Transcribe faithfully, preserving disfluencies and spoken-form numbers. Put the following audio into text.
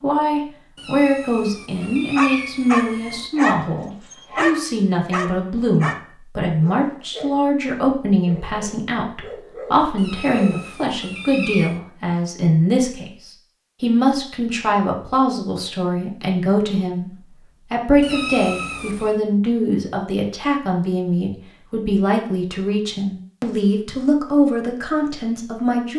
Why, where it goes in, it makes merely a small hole. You see nothing but a blue mark, but a much larger opening in passing out, often tearing the flesh a good deal, as in this case. He must contrive a plausible story and go to him at break of day, before the news of the attack on Viamede would be likely to reach him. Leave to look over the contents of my jewel.